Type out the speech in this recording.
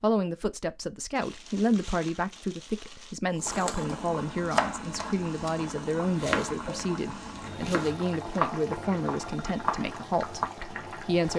Following the footsteps of the scout, he led the party back through the thicket, his men scalping the fallen Hurons and secreting the bodies of their own dead as they proceeded, until they gained a point where the former was content to make a halt. He answered